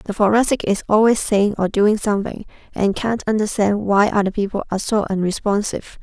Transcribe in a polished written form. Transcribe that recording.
The thoracic is always saying or doing something and can't understand why other people are so unresponsive.